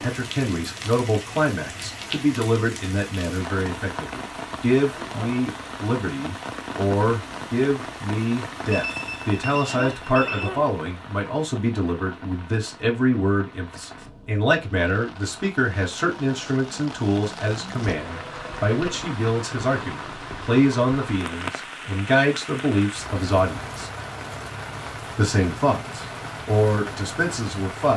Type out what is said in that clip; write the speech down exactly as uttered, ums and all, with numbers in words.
Patrick Henry's notable climax could be delivered in that manner very effectively. Give me liberty, or give me death. The italicized part of the following might also be delivered with this every word emphasis. In like manner, the speaker has certain instruments and tools at his command by which he builds his argument, plays on the feelings, and guides the beliefs of his audience. The same thoughts, or dispenses with thoughts